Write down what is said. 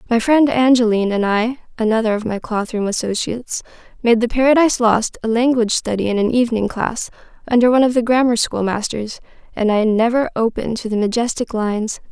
My friend Angeline and I, another of my cloth room associates, made the Paradise Lost a language study in an evening class under one of the grammar school masters, and I never opened to the majestic lines,